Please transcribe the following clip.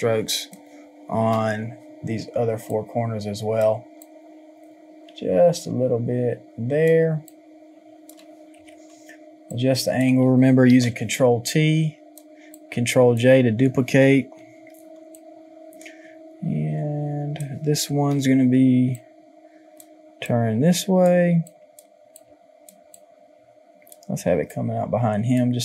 strokes on these other four corners as well. Just a little bit there. Adjust the angle. Remember, using Control T, Control J to duplicate. And this one's going to be turned this way. Let's have it coming out behind him just